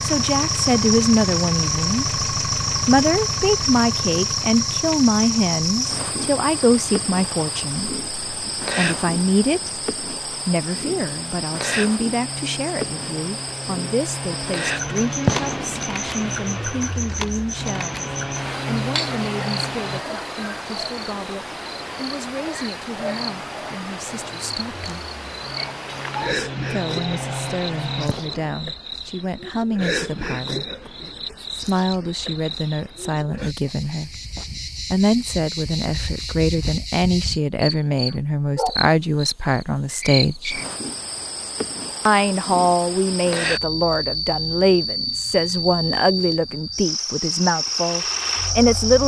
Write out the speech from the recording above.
So Jack said to his mother one evening, "Mother, bake my cake and kill my hens till I go seek my fortune. And if I need it, never fear, but I'll soon be back to share it with you." On this they placed drinking cups, fashioned from pink and green shells, and one of the maidens filled a cup from a crystal goblet and was raising it to her mouth when her sister stopped her. So when Mrs. Sterling called her down, she went humming into the parlor, smiled as she read the note silently given her, and then said with an effort greater than any she had ever made in her most arduous part on the stage, "Fine hall we made at the Lord of Dunlavin's," says one ugly-looking thief with his mouth full, "and its little